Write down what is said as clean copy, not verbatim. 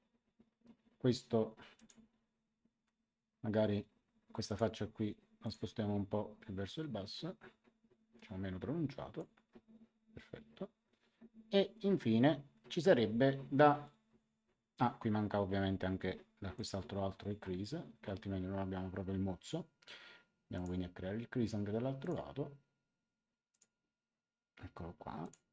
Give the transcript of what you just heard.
questo magari questa faccia qui la spostiamo un po' più verso il basso, facciamo meno pronunciato, perfetto. E infine ci sarebbe da... qui manca ovviamente anche da quest'altro il crease, che altrimenti non abbiamo proprio il mozzo. Andiamo quindi a creare il crease anche dall'altro lato, eccolo qua,